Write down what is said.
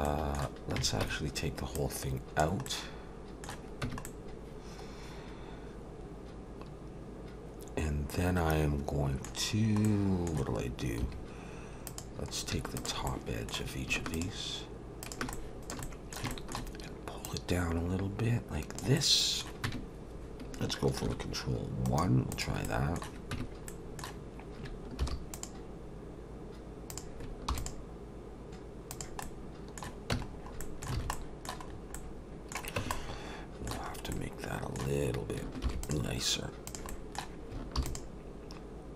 Let's actually take the whole thing out. And then I am going to, what do I do? Let's take the top edge of each of these and pull it down a little bit like this. Let's go for a control 1. We'll try that. We'll have to make that a little bit nicer.